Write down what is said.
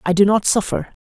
I do not suffer.